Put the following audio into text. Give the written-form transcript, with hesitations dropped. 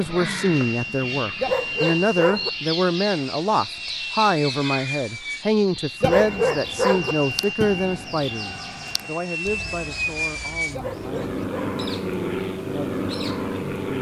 were singing at their work. In another, there were men aloft, high over my head, hanging to threads that seemed no thicker than a spider's, though I had lived by the shore all my life.